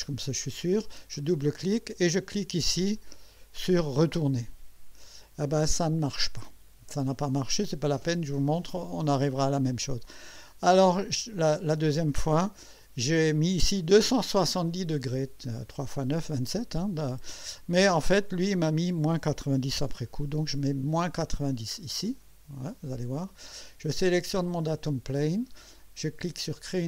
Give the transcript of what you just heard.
Comme ça, je suis sûr. Je double-clique et je clique ici sur retourner. Eh bien, ça ne marche pas. Ça n'a pas marché, c'est pas la peine, je vous montre, on arrivera à la même chose. Alors, la deuxième fois, j'ai mis ici 270 degrés, 3 x 9, 27. Hein, mais en fait, lui, il m'a mis moins 90 après coup, donc je mets moins 90 ici. Voilà, vous allez voir. Je sélectionne mon datum plane, je clique sur créer